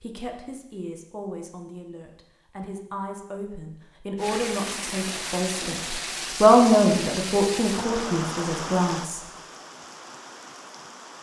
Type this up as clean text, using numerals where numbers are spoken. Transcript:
He kept his ears always on the alert and his eyes open in order not to take a false step, well knowing that the fortune of courtiers is as glass.